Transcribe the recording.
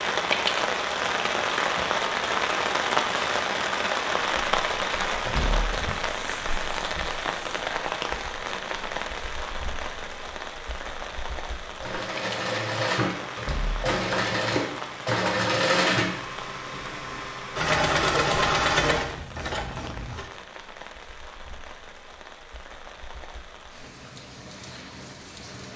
(no speech)